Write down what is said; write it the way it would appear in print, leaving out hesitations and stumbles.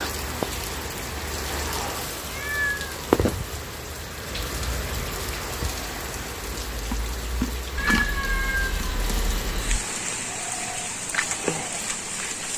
(no speech)